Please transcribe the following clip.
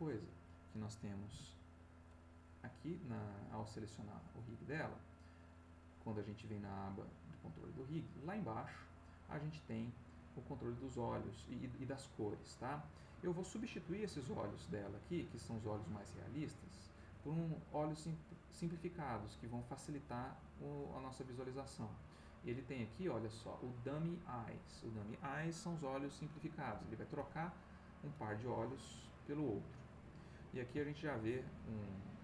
coisa que nós temos aqui, ao selecionar o rig dela, quando a gente vem na aba do controle do rig, lá embaixo a gente tem o controle dos olhos e das cores, tá? Eu vou substituir esses olhos dela aqui, que são os olhos mais realistas, por olhos simplificados, que vão facilitar a nossa visualização. Ele tem aqui, olha só, o Dummy Eyes. O Dummy Eyes são os olhos simplificados. Ele vai trocar um par de olhos pelo outro. E aqui a gente já vê